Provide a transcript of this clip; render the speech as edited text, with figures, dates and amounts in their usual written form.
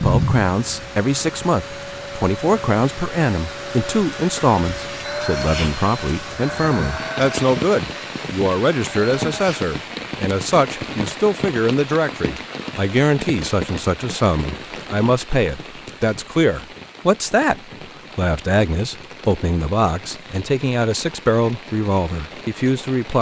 12 crowns every 6 months, 24 crowns per annum, in 2 installments, said Levin promptly and firmly. That's no good. You are registered as assessor, and as such you still figure in the directory. I guarantee such and such a sum. I must pay it. That's clear. What's that? Laughed Agnes, opening the box and taking out a 6-barreled revolver. He refused to reply.